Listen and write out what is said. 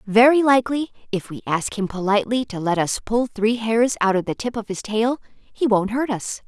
Very likely, if we ask him politely to let us pull 3 hairs out of the tip of his tail, he won't hurt us.